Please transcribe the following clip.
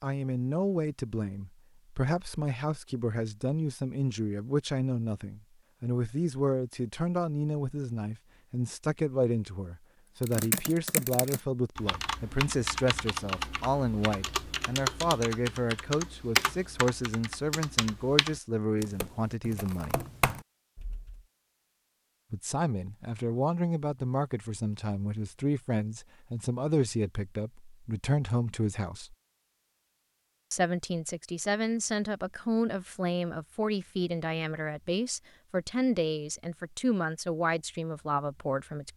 I am in no way to blame. Perhaps my housekeeper has done you some injury of which I know nothing." And with these words he turned on Nina with his knife and stuck it right into her, so that he pierced the bladder filled with blood. The princess dressed herself, all in white, and her father gave her a coach with 6 horses and servants in gorgeous liveries and quantities of money. But Simon, after wandering about the market for some time with his 3 friends and some others he had picked up, returned home to his house. 1767 sent up a cone of flame of 40 feet in diameter at base for 10 days, and for 2 months a wide stream of lava poured from its